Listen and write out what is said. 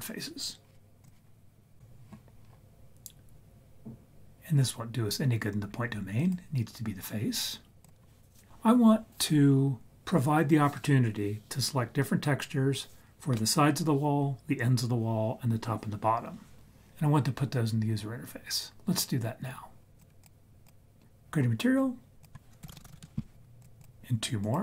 faces. And this won't do us any good in the point domain. It needs to be the face. I want to provide the opportunity to select different textures for the sides of the wall, the ends of the wall, and the top and the bottom. And I want to put those in the user interface. Let's do that now. Create a material, and 2 more.